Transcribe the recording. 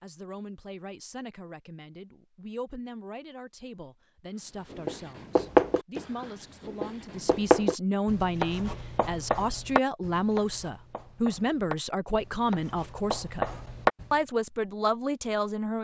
As the Roman playwright Seneca recommended, we opened them right at our table, then stuffed ourselves. These mollusks belong to the species known by name as Ostrea lamellosa, whose members are quite common off Corsica. Lies whispered lovely tales in her